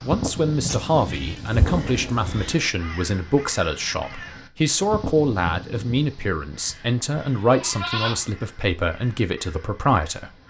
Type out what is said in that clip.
Once when Mr. Harvey, an accomplished mathematician, was in a bookseller's shop, he saw a poor lad of mean appearance enter and write something on a slip of paper and give it to the proprietor.